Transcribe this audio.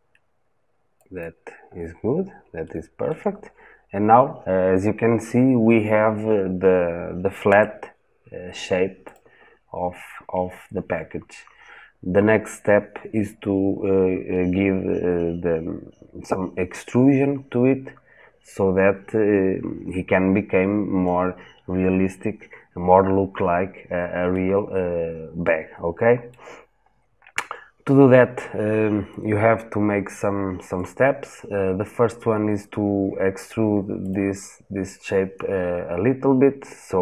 That is good, that is perfect. And now, as you can see, we have the flat shape of the package. The next step is to give some extrusion to it, so that he can become more realistic, more look like a real bag. Okay. To do that, you have to make some steps. The first one is to extrude this shape a little bit, so